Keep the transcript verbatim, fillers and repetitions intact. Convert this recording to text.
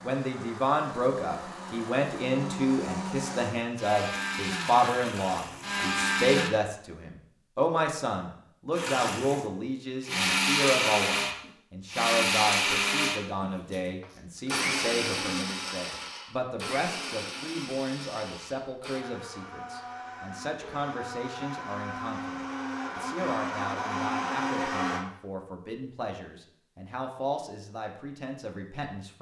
When the divan broke up, he went in to and kissed the hands of his father-in-law, who spake thus to him, O my son, look, thou rule the lieges in the fear of Allah. And Shahrazad perceived the dawn of day, and ceased to say her permitted say. But the breasts of freeborns are the sepulchres of secrets, and such conversations are in conflict. Seer art thou in thy aftertime for forbidden pleasures, and how false is thy pretense of repentance